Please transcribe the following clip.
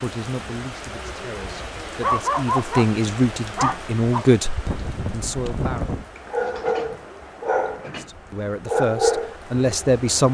But is not the least of its terrors that this evil thing is rooted deep in all good and soil barren. Where at the first, unless there be some